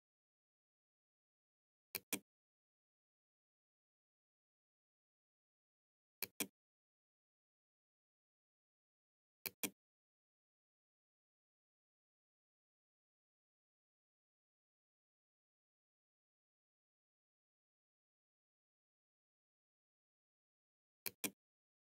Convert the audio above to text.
(no speech)